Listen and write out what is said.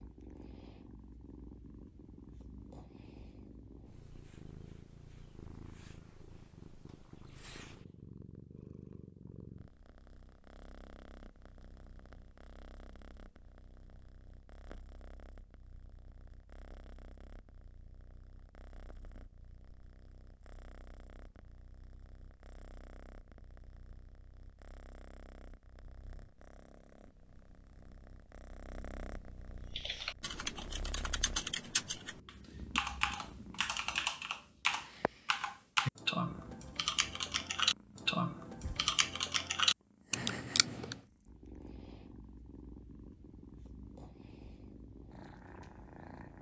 (no speech)